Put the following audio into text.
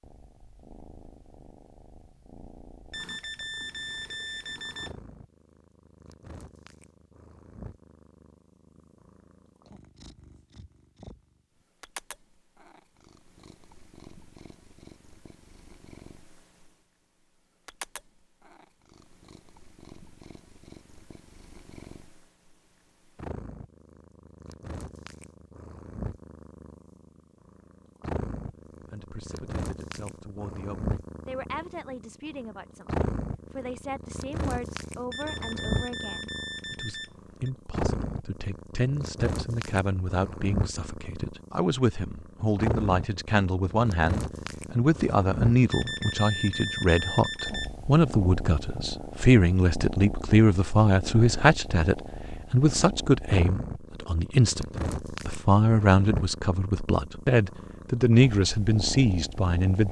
Precipitated itself toward the opening. They were evidently disputing about something, for they said the same words over and over again. It was impossible to take 10 steps in the cabin without being suffocated. I was with him, holding the lighted candle with one hand, and with the other a needle, which I heated red hot. One of the woodcutters, fearing lest it leap clear of the fire, threw his hatchet at it, and with such good aim that on the instant the fire around it was covered with blood. Said that the negress had been seized by an invincible